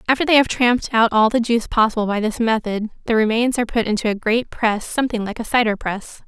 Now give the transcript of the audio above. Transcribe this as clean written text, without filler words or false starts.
After they have tramped out all the juice possible by this method, the remains are put into a grape press, something like a cider press.